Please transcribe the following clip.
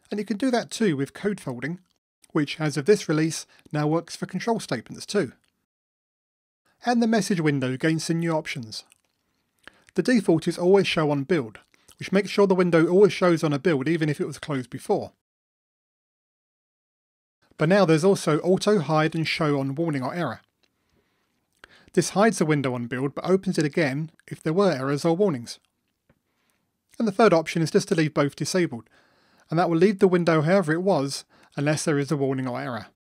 And you can do that too with code folding, which as of this release now works for control statements too. And the message window gains some new options. The default is always show on build, which makes sure the window always shows on a build even if it was closed before. But now there's also auto hide and show on warning or error. This hides the window on build but opens it again if there were errors or warnings. And the third option is just to leave both disabled, and that will leave the window however it was unless there is a warning or error.